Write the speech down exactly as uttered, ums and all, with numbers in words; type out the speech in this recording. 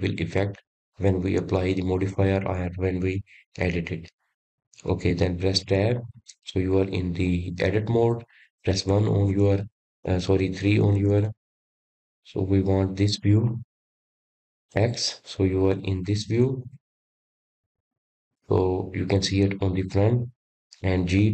will affect when we apply the modifier or when we edit it. Okay, then press tab. So you are in the edit mode. Press one on your, uh, sorry, three on your. So we want this view X. So you are in this view. So you can see it on the front, and G